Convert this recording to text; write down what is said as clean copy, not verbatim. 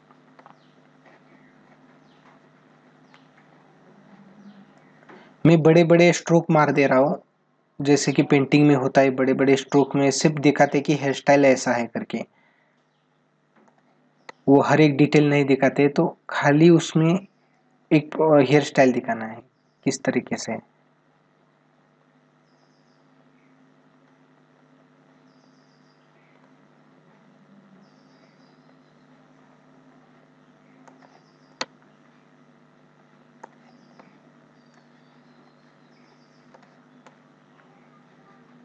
मैं बड़े बड़े स्ट्रोक मार दे रहा हूँ, जैसे कि पेंटिंग में होता है, बड़े बड़े स्ट्रोक में सिर्फ दिखाते कि हेयर स्टाइल ऐसा है करके, वो हर एक डिटेल नहीं दिखाते, तो खाली उसमें एक हेयर स्टाइल दिखाना है किस तरीके से।